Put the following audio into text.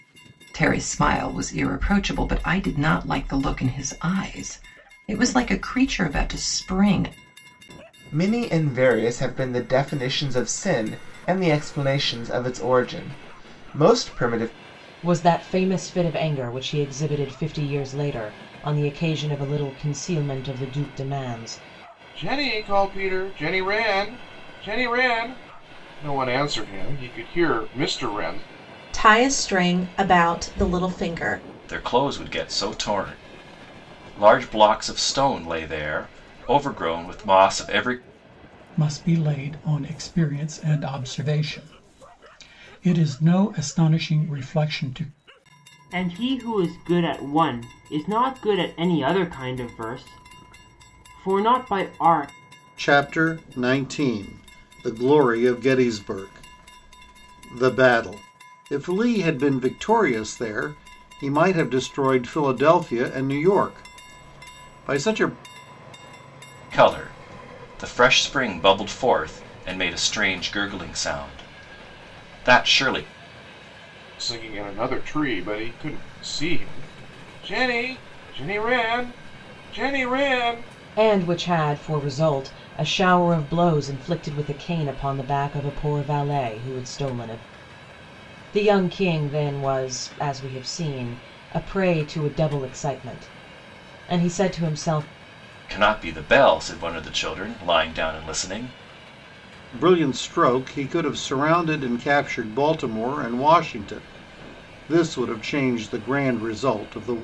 Terry's smile was irreproachable, but I did not like the look in his eyes. It was like a creature about to spring. Many and various have been the definitions of sin and the explanations of its origin. Most primitive was that famous fit of anger which he exhibited 50 years later, on the occasion of a little concealment of the Duc de Mans. "Jenny!" called Peter. "Jenny Wren! Jenny Wren!" No one answered him. He could hear Mr. Wren tie a string about the little finger. Their clothes would get so torn. Large blocks of stone lay there, overgrown with moss of every must be laid on experience and observation. It is no astonishing reflection to. And he who is good at one is not good at any other kind of verse, for not by art. Chapter 19. The Glory of Gettysburg. The Battle. If Lee had been victorious there, he might have destroyed Philadelphia and New York. By such a color, the fresh spring bubbled forth and made a strange gurgling sound. That surely singing in another tree, but he couldn't see him. "Jenny! Jenny Wren! Jenny Wren!" And which had for result a shower of blows inflicted with a cane upon the back of a poor valet who had stolen it. The young king then was, as we have seen, a prey to a double excitement, and he said to himself, "Cannot be the bell," said one of the children, lying down and listening. Brilliant stroke, he could have surrounded and captured Baltimore and Washington. This would have changed the grand result of the